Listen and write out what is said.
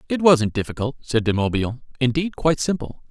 "It wasn't difficult," said de Mobile. "Indeed, quite simple.